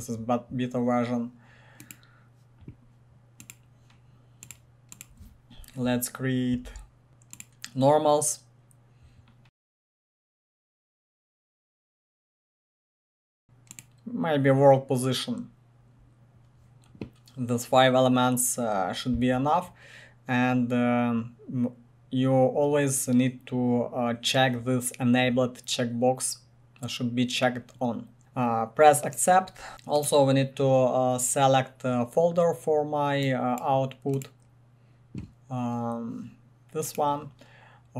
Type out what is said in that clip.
This is beta version. Let's create normals. Maybe world position. Those 5 elements should be enough, and you always need to check this enabled checkbox. Should be checked on. Press accept. Also we need to select a folder for my output. This one.